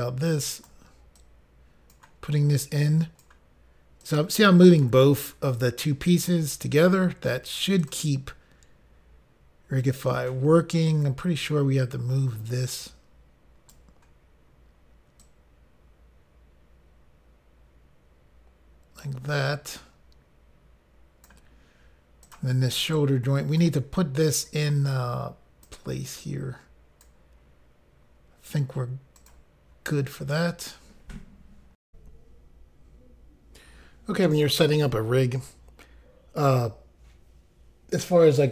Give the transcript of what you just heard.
about this, putting this in. So see, I'm moving both of the two pieces together. That should keep Rigify working. I'm pretty sure we have to move this. Like that. And then this shoulder joint, we need to put this in place here. I think we're good for that. Okay, when you're setting up a rig, as far as like